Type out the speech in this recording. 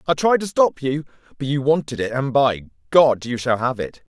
I tried to stop you, but you wanted it, and by God, you shall have it.